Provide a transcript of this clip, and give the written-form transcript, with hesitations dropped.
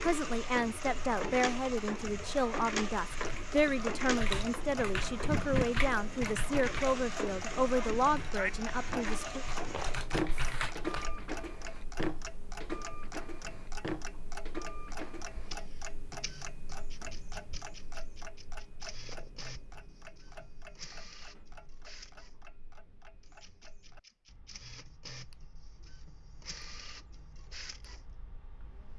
Presently Anne stepped out bareheaded into the chill autumn dusk. Very determinedly and steadily she took her way down through the sere clover field, over the log bridge, and up through the street.